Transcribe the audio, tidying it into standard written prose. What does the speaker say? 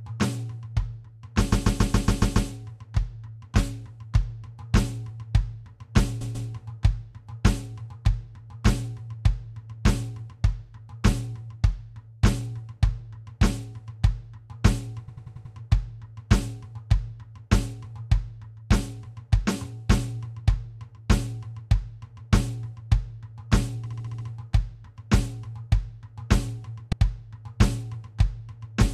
(no speech)